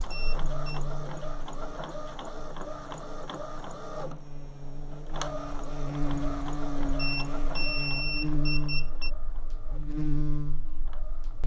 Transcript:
(no speech)